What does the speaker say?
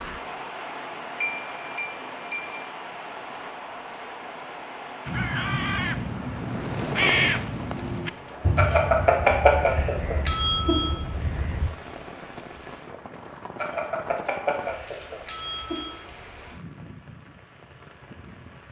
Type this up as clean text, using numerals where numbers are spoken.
(no speech)